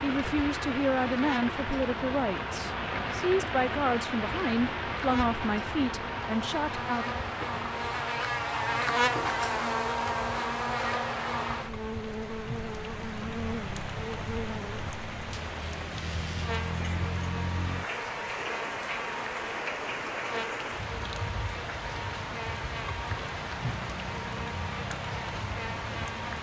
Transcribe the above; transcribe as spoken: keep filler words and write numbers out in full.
He refused to hear our demand for political rights. Seized by guards from behind, flung off my feet, and shot out.